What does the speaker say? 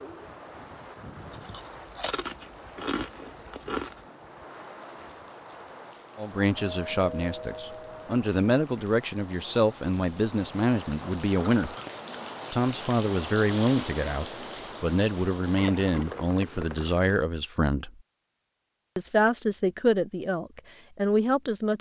All branches of Shovnastics, under the medical direction of yourself and my business management, would be a winner. Tom's father was very willing to get out, but Ned would have remained in only for the desire of his friend. As fast as they could at the Elk, and we helped as much